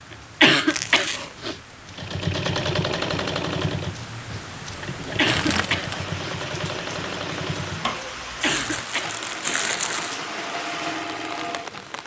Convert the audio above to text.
(no speech)